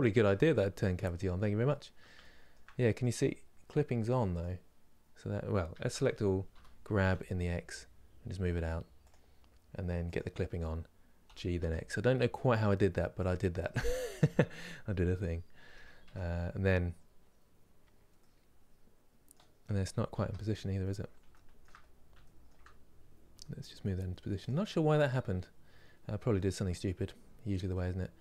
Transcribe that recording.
Pretty good idea that turn cavity on. Thank you very much. Yeah, can you see clippings on though? So that, well, let's select all, grab in the X and just move it out, and then get the clipping on. G then X. I don't know quite how I did that, but I did that. I did a thing, and then it's not quite in position either, is it? Let's just move that into position. Not sure why that happened. I probably did something stupid. Usually the way, isn't it?